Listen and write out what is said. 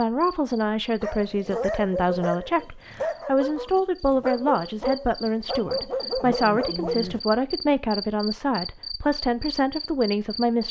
When Raffles and I shared the proceeds of the $10,000 check, I was installed at Boulevard Lodge as head butler and steward, my salary to consist of what I could make out of it on the side, plus 10% of the winnings of my mistress.